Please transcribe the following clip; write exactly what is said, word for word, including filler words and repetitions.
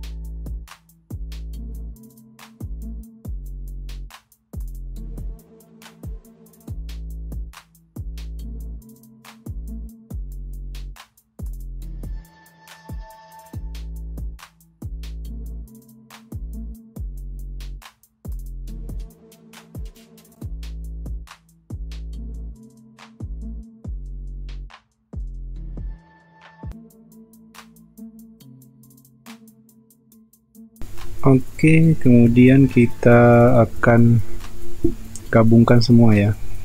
Oke, kemudian kita akan gabungkan semua ya.